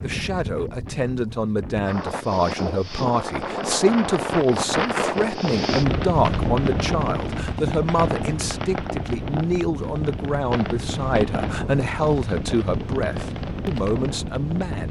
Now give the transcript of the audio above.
The shadow attendant on Madame Defarge and her party seemed to fall so threatening and dark on the child that her mother instinctively kneeled on the ground beside her and held her to her breast. In moments, a man